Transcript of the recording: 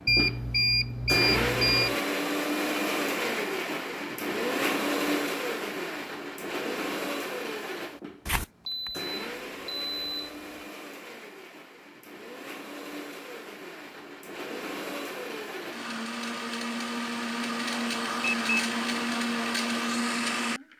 (no speech)